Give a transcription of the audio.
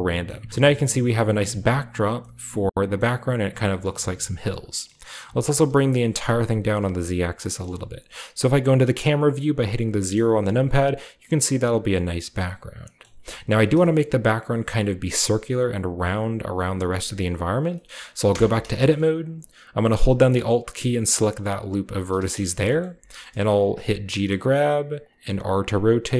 random. So now you can see we have a nice backdrop for the background, and it kind of looks like some hills. Let's also bring the entire thing down on the Z-axis a little bit. So if I go into the camera view by hitting the 0 on the numpad, you can see that'll be a nice background. Now I do want to make the background kind of be circular and round around the rest of the environment. So I'll go back to edit mode. I'm going to hold down the Alt key and select that loop of vertices there. And I'll hit G to grab and R to rotate.